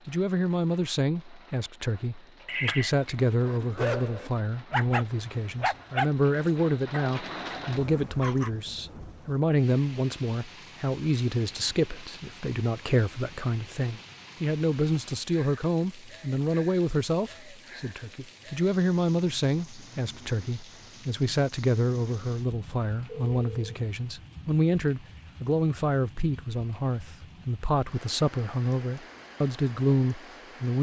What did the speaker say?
"Did you ever hear my mother sing?" asked Turkey, as we sat together over her little fire on one of these occasions. "I remember every word of it now, and will give it to my readers, reminding them once more how easy it is to skip it if they do not care for that kind of thing." "She had no business to steal her comb and then run away with herself," said Turkey. "Did you ever hear my mother sing?" asked Turkey, as we sat together over her little fire on one of these occasions. When we entered, a glowing fire of peat was on the hearth, and the pot with the supper hung over it. Clouds did gloom, and the